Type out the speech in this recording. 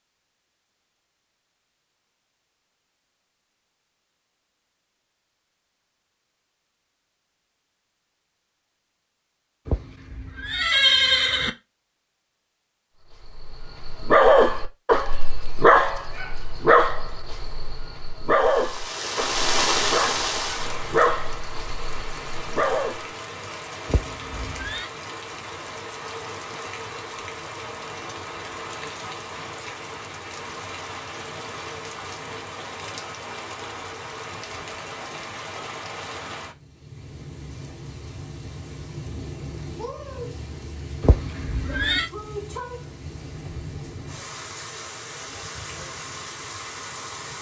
(no speech)